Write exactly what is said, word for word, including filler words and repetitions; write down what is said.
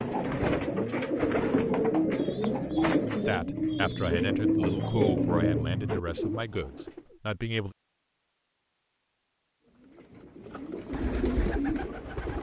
That, after I had entered the little cove where I had landed the rest of my goods, not being able to